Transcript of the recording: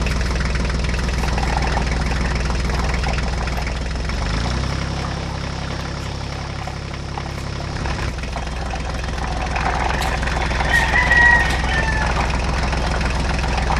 (no speech)